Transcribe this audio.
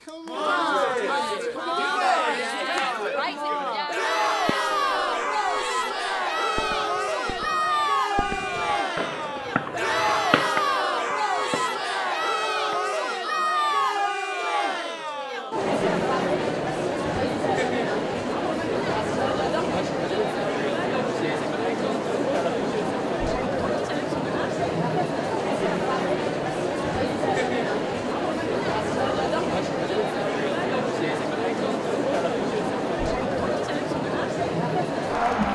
Come on!